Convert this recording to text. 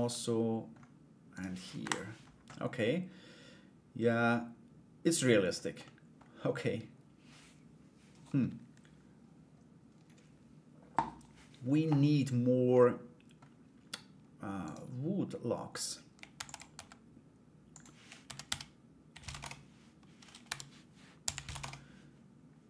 also, and here. Okay, yeah, it's realistic. Okay. We need more wood logs.